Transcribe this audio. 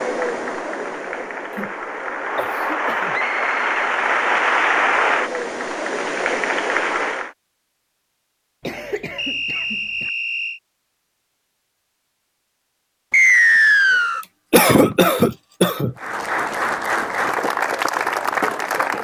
(no speech)